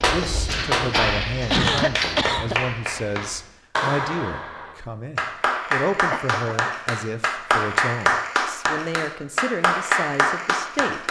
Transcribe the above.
This took her by the hand as one who says, "My dear, come in." It opened for her as if for its own. When they are considering the size of the state.